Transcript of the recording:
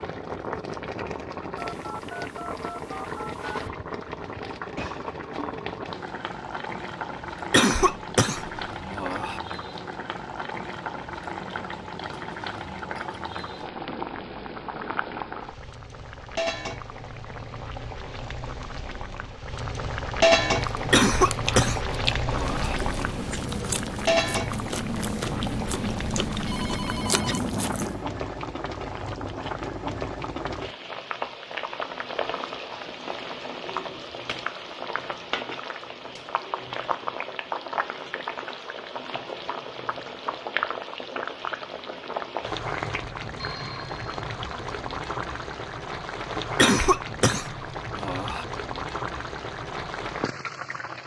(no speech)